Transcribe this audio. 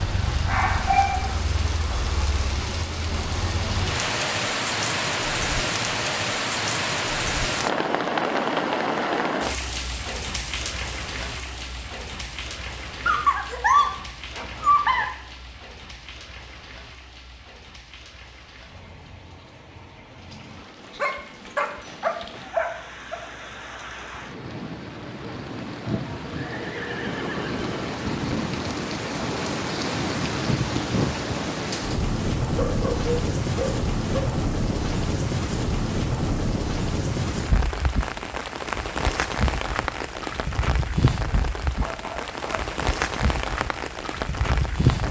(no speech)